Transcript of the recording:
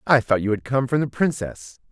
I thought you had come from the princess.